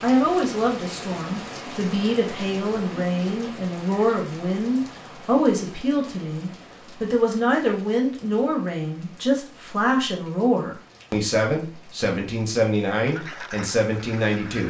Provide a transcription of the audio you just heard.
I have always loved a storm. The beat of hail and rain and the roar of wind always appealed to me, but there was neither wind nor rain, just flash and roar. 1779 and 1792.